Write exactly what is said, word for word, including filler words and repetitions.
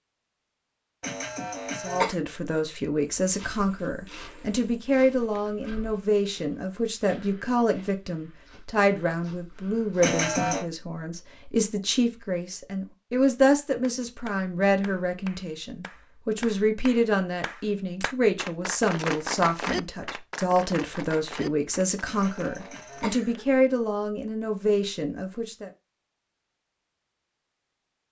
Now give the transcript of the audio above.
exalted for those few weeks as a conqueror, and to be carried along in an ovation of which that bucolic victim, tied round with blue ribbons on his horns, is the chief grace. And it was thus that Missus Prime read her recantation, which was repeated on that evening to Rachel with some little softening touch. Exalted for those few weeks as a conqueror, and to be carried along in an ovation of which that